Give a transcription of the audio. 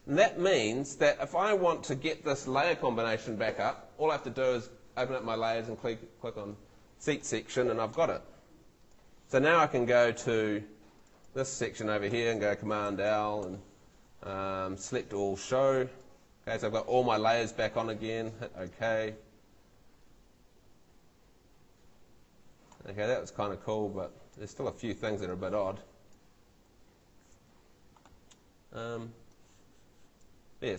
And that means that if I want to get this layer combination back up, all I have to do is open up my layers and click on seat section, and I've got it. So now I can go to this section over here and go Command L and select all show. Okay, so I've got all my layers back on again. Hit OK. Okay, that was kind of cool, but there's still a few things that are a bit odd.